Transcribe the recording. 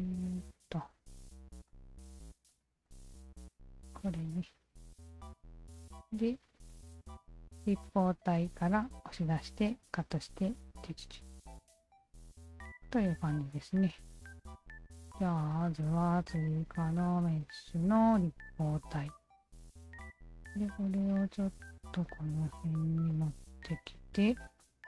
これにで立方体から押し出してカットしてという感じですね。じゃあまずは追加のメッシュの立方体で、これをちょっとこの辺に持ってきて、